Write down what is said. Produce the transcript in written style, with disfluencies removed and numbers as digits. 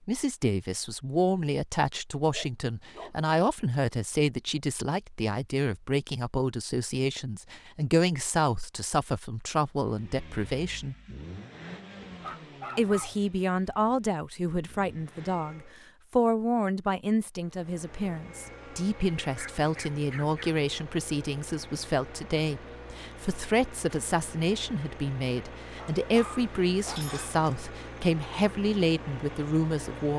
Mrs. Davis was warmly attached to Washington, and I often heard her say that she disliked the idea of breaking up old associations and going south to suffer from trouble and deprivation. It was he beyond all doubt who had frightened the dog, forewarned by instinct of his appearance. Deep interest felt in the inauguration proceedings as was felt today, for threats of assassination had been made, and every breeze from the south came heavily laden with the rumours of war.